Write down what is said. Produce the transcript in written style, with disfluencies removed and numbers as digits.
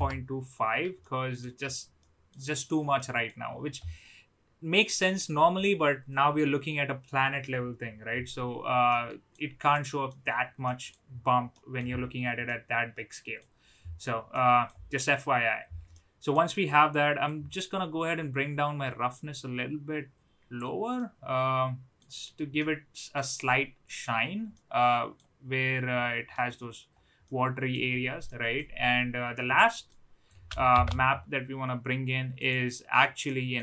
0.25 because it's just too much right now, which makes sense normally, but now we're looking at a planet level thing, right? So it can't show up that much bump when you're looking at it at that big scale. So just FYI. So once we have that, I'm just going to go ahead and bring down my roughness a little bit lower to give it a slight shine where it has those watery areas, right? And the last map that we want to bring in is actually an